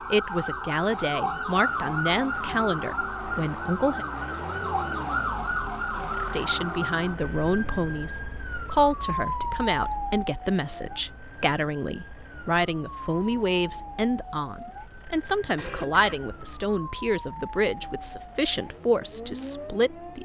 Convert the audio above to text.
It was a gala day marked on Nan's calendar when Uncle Henry, stationed behind the roan ponies, called to her to come out and get the message, scatteringly, riding the foamy waves end on, and sometimes colliding with the stone piers of the bridge with sufficient force to split the